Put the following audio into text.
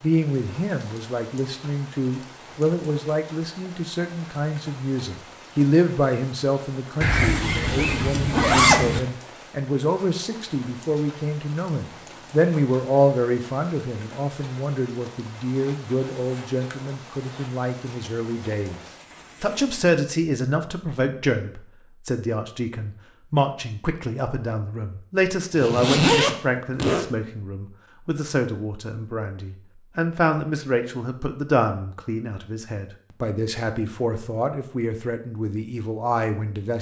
Being with him was like listening to well, it was like listening to certain kinds of music. He lived by himself in the country with an old woman and 3 children, and was over 60 before we came to know him. Then we were all very fond of him, and often wondered what the dear, good old gentleman could have been like in his early days. "Such absurdity is enough to provoke Job," said the Archdeacon, marching quickly up and down the room. Later still, I went to Mr. Franklin in the smoking room with the soda water and brandy, and found that Miss Rachel had put the diamond clean out of his head. By this happy forethought, if we are threatened with the evil eye when divested